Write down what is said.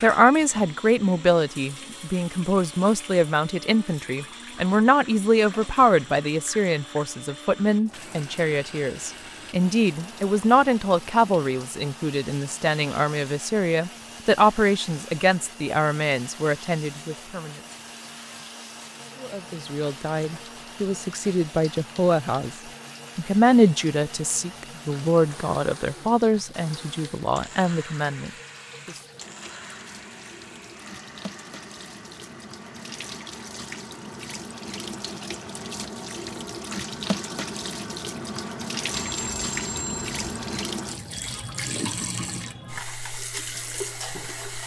Their armies had great mobility, being composed mostly of mounted infantry, and were not easily overpowered by the Assyrian forces of footmen and charioteers. Indeed, it was not until cavalry was included in the standing army of Assyria that operations against the Aramaeans were attended with permanent. When of Israel died, he was succeeded by Jehoahaz, and commanded Judah to seek the Lord God of their fathers and to do the law and the commandment.